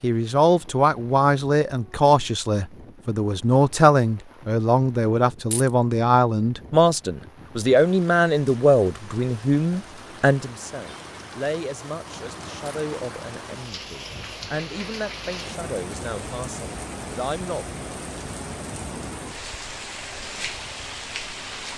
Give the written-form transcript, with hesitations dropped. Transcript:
He resolved to act wisely and cautiously, for there was no telling how long they would have to live on the island. Marston was the only man in the world between whom and himself lay as much as the shadow of an enmity, and even that faint shadow was now passing, but I'm not